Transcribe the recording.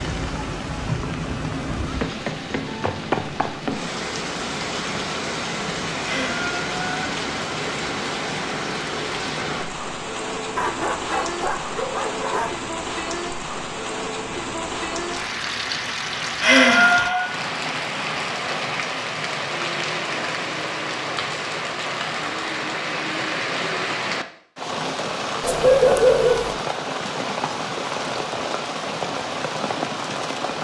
(no speech)